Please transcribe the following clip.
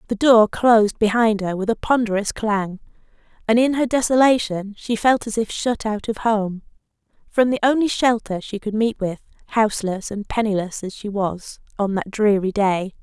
The door closed behind her with a ponderous clang, and in her desolation she felt as if shut out of home, from the only shelter she could meet with, houseless and penniless as she was, on that dreary day.